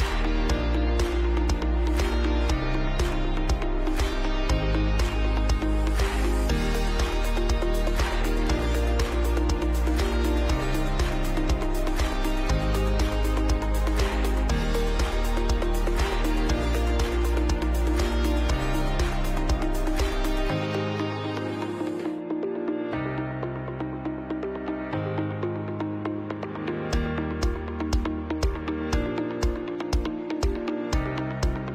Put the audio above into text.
(no speech)